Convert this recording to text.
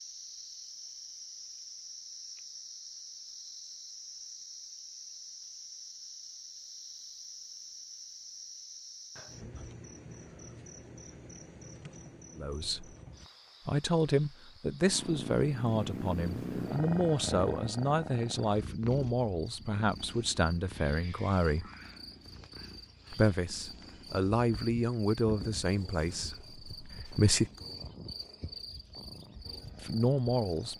I told him that this was very hard upon him, and the more so as neither his life nor morals perhaps would stand a fair inquiry. Bevis, a lively young widow of the same place, nor morals